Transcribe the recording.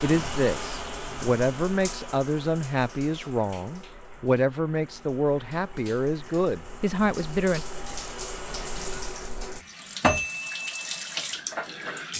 It is this: whatever makes others unhappy is wrong. Whatever makes the world happier is good. His heart was bitter and